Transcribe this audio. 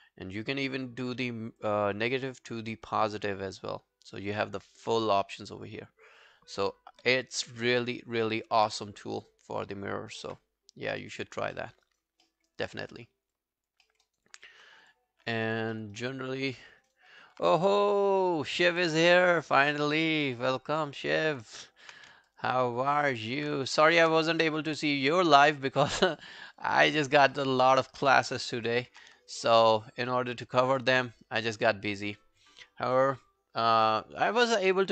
And you can even do the negative to the positive as well. So you have the full options over here. So it's really awesome tool for the mirror. So yeah, you should try that definitely. And generally, oh, Shiv is here finally. Welcome, Shiv. How are you? Sorry I wasn't able to see your live because I just got a lot of classes today. So in order to cover them, I just got busy. However, I was able to